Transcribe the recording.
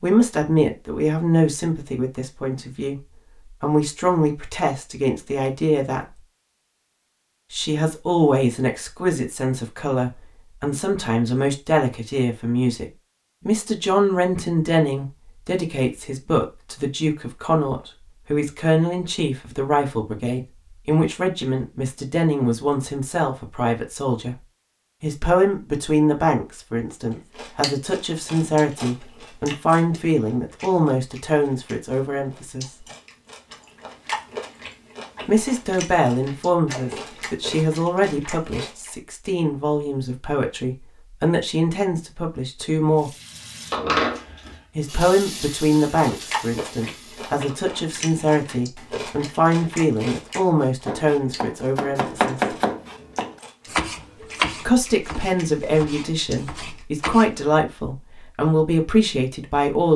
We must admit that we have no sympathy with this point of view, and we strongly protest against the idea that she has always an exquisite sense of colour and sometimes a most delicate ear for music. Mr. John Renton Denning dedicates his book to the Duke of Connaught, who is Colonel-in-Chief of the Rifle Brigade, in which regiment Mr. Denning was once himself a private soldier. His poem Between the Banks, for instance, has a touch of sincerity and fine feeling that almost atones for its overemphasis. Mrs. Dobell informs us that she has already published 16 volumes of poetry and that she intends to publish 2 more. His poem Between the Banks, for instance, has a touch of sincerity and fine feeling that almost atones for its overemphasis. Caustic pens of erudition is quite delightful and will be appreciated by all